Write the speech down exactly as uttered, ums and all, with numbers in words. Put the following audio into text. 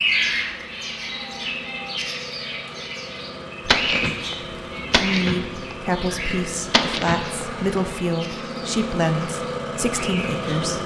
E, Cappell's Piece, the flats, Littlefield, sheeplands, sixteen acres.